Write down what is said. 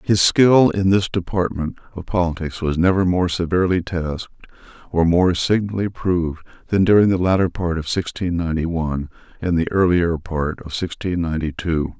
His skill in this department of politics was never more severely tasked or more signally proved than during the latter part of 1691 and the earlier part of 1692.